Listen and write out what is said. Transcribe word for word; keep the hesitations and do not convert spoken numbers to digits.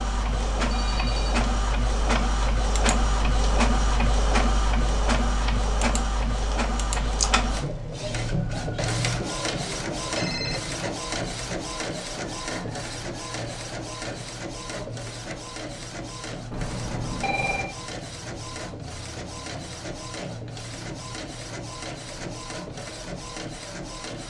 (no speech)